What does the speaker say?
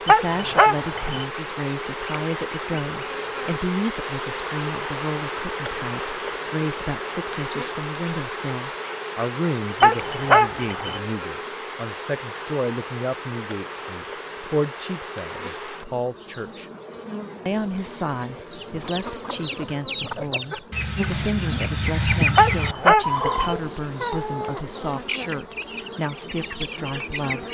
The sash of leaded panes was raised as high as it would go, and beneath it was a screen of the roller curtain type, raised about 6 inches from the windowsill. Our rooms was at 300 gate of Newgate, on the second story looking up Newgate Street, toward Cheapside and Paul's Church. He lay on his side, his left cheek against the floor, the fingers of his left hand still clutching the powder-burned bosom of his soft shirt, now stiffed with dried blood.